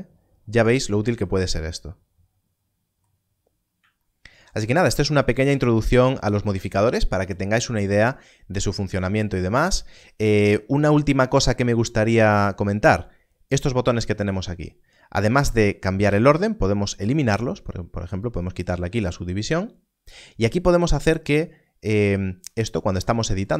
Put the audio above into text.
ya veis lo útil que puede ser esto. Así que nada, esto es una pequeña introducción a los modificadores para que tengáis una idea de su funcionamiento y demás. Una última cosa que me gustaría comentar, estos botones que tenemos aquí. Además de cambiar el orden, podemos eliminarlos, por ejemplo, podemos quitarle aquí la subdivisión, y aquí podemos hacer que esto, cuando estamos editando,